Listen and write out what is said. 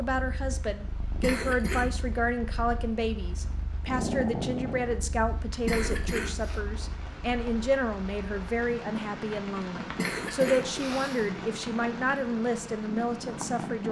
about her husband, gave her advice regarding colic and babies, passed her the gingerbread and scalloped potatoes at church suppers, and in general made her very unhappy and lonely, so that she wondered if she might not enlist in the militant suffrage